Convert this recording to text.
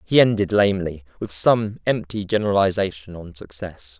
He ended lamely, with some empty generalization on success.